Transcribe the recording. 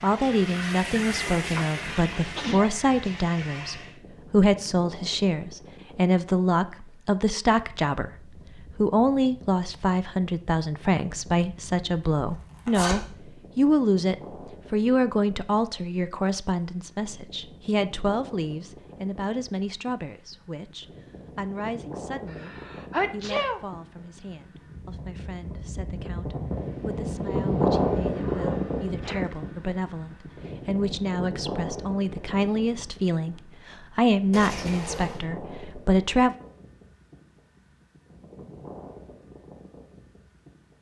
All that evening nothing was spoken of but the foresight of Divers, who had sold his shares, and of the luck of the stock jobber, who only lost 500,000 francs by such a blow. No, you will lose it, for you are going to alter your correspondent's message. He had 12 leaves and about as many strawberries, which, on rising suddenly, he let fall from his hand. My friend, said the Count, with a smile which he made at will, either terrible or benevolent, and which now expressed only the kindliest feeling, I am not an inspector, but a